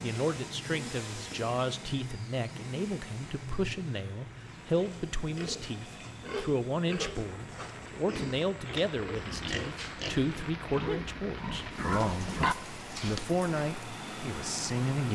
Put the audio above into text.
The inordinate strength of his jaws, teeth, and neck enabled him to push a nail held between his teeth through a 1-inch board, or to nail together with his teeth 2 3/4-inch boards. Long. In the forenight, he was singing again.